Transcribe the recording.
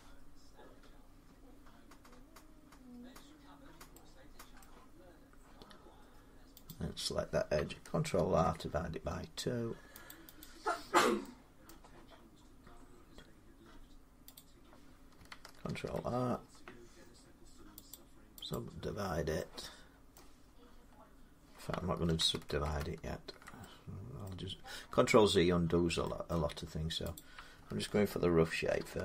And select that edge, Control R, divide it by 2. Control R, subdivide it. In fact, I'm not going to subdivide it yet. I'll just Control Z undoes a lot of things, so I'm just going for the rough shape first.